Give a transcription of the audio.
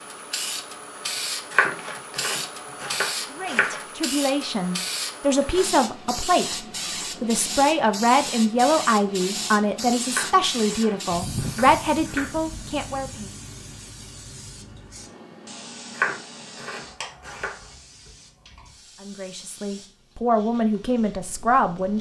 Great tribulation. There's a piece of a plate with a spray of red and yellow ivy on it that is especially beautiful. Red-headed people can't wear pink. Ungraciously. Poor woman who came into scrub, wouldn't